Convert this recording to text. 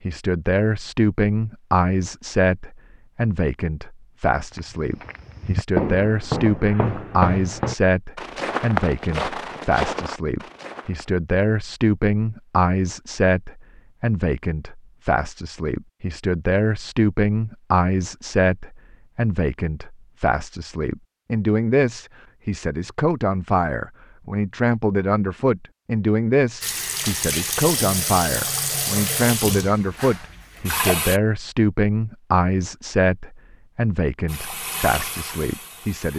He stood there, stooping, eyes set and vacant, fast asleep. He stood there, stooping, eyes set and vacant, fast asleep. He stood there, stooping, eyes set and vacant, fast asleep. He stood there, stooping, eyes set and vacant, fast asleep. In doing this, he set his coat on fire when he trampled it underfoot. In doing this, he set his coat on fire when he trampled it underfoot. He stood there, stooping, eyes set and vacant, fast asleep. He set